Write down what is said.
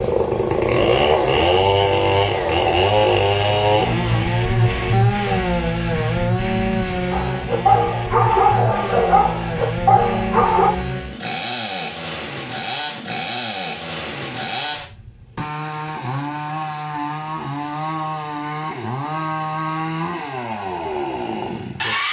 (no speech)